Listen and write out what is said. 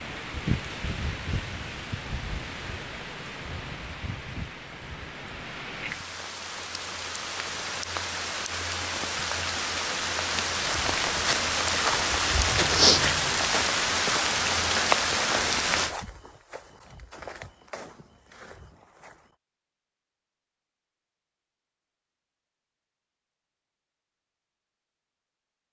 (no speech)